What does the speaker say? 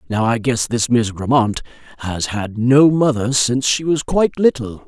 Now I guess this Miss Grammont has had no mother since she was quite little.